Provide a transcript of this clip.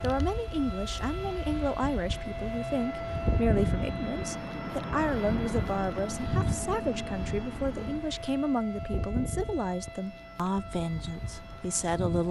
There are many English and many Anglo-Irish people who think, merely from ignorance, that Ireland was a barbarous and half-savage country before the English came among the people and civilized them. Ah, vengeance, he said a little